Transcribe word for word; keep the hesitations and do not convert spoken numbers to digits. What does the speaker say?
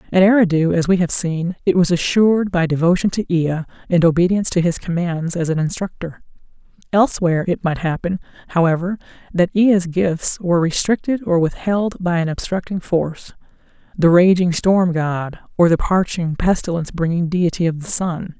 At Eridu, as we have seen, it was assured by devotion to Ea and obedience to his commands as an instructor. Elsewhere it might happen, however, that Ea's gifts were restricted or withheld by an obstructing force, the raging storm god, or the parching, pestilence-bringing deity of the sun.